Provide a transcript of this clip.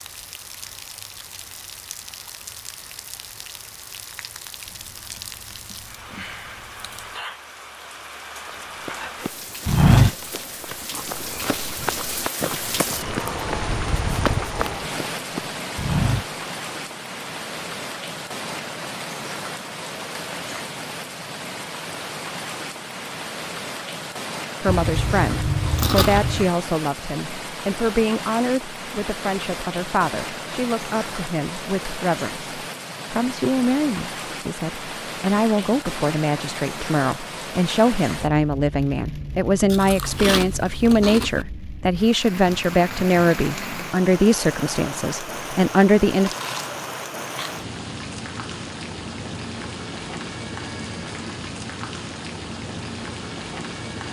Her mother's friend. For that, she also loved him, and for being honored with the friendship of her father, she looked up to him with reverence. "Promise you will marry me," she said, "and I will go before the magistrate tomorrow and show him that I am a living man." It was in my experience of human nature that he should venture back to Narrabee under these circumstances and under the